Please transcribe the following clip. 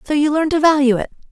so you learn to value it.